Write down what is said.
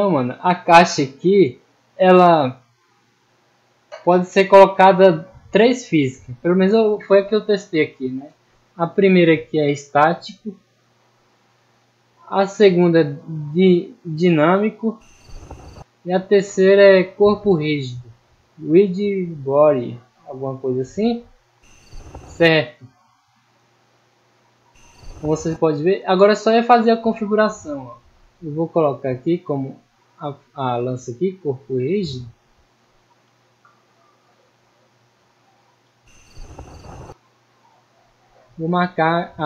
Então, mano, a caixa aqui, ela pode ser colocada 3 físicas. Pelo menos foi a que eu testei aqui, né? A primeira aqui é estático. A segunda é dinâmico. E a terceira é corpo rígido. Rigid body. Alguma coisa assim. Certo. Como vocês podem ver. Agora só é fazer a configuração. Ó. Eu vou colocar aqui como a lança aqui. Corpo rígido. Vou marcar